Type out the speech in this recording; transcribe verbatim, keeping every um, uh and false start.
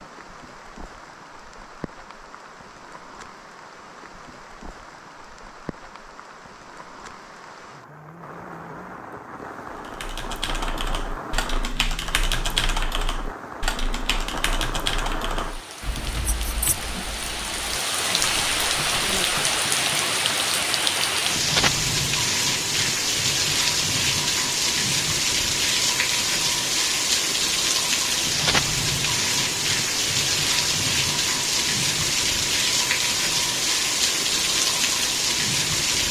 (no speech)